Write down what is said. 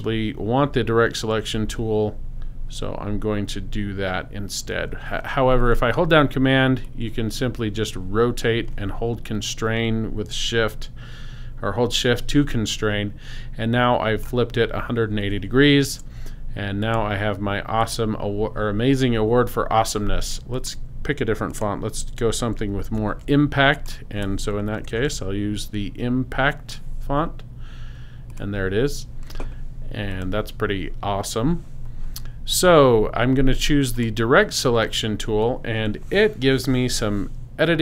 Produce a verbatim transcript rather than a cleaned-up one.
We want the direct selection tool, so I'm going to do that instead. H however, if I hold down Command, you can simply just rotate and hold constrain with Shift, or hold Shift to constrain, and now I've flipped it one hundred eighty degrees, and now I have my awesome or amazing award for awesomeness. Let's pick a different font. Let's go something with more impact, and so in that case I'll use the impact font, and there it is, and that's pretty awesome. So I'm going to choose the direct selection tool, and it gives me some editing